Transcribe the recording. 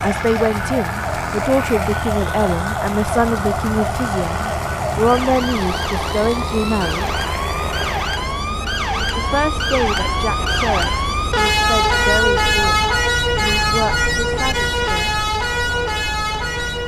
As they went in, the daughter of the king of Elam and the son of the king of Tizian were on their knees just going to be married. The first day that Jack served, he was fed very full, and his work was satisfied.